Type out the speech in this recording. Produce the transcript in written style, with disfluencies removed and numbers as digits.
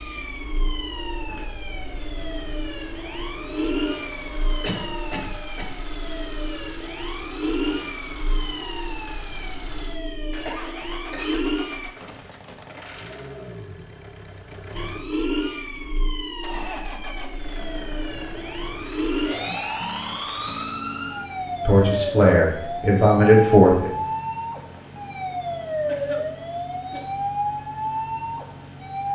Torches flared. It vomited forth.